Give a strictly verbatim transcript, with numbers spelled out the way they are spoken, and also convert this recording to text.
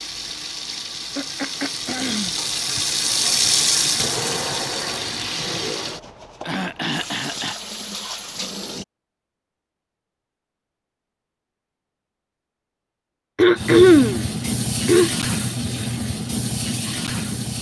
(no speech)